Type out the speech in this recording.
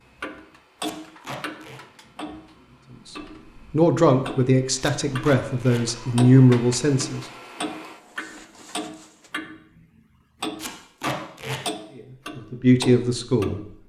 nor drunk with the ecstatic breath of those innumerable senses. The beauty of the school